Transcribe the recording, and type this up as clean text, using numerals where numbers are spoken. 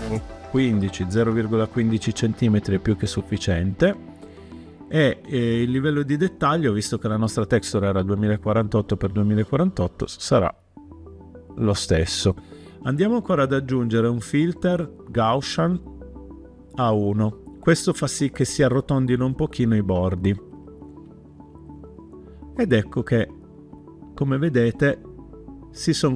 0,15 cm è più che sufficiente. E il livello di dettaglio, visto che la nostra texture era 2048x2048, sarà lo stesso. Andiamo ancora ad aggiungere un filter Gaussian A1. Questo fa sì che si arrotondino un pochino i bordi. Ed ecco che, come vedete, si sono